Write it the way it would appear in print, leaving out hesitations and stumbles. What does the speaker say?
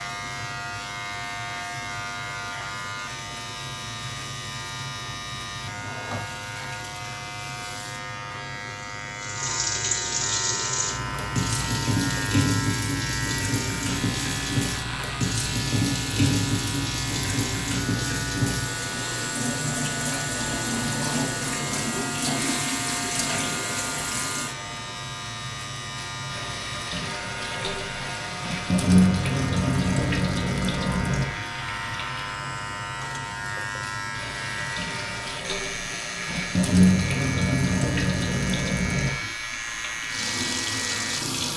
(no speech)